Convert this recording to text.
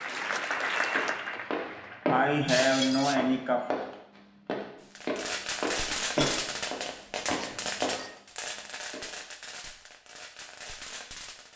I have no any cup.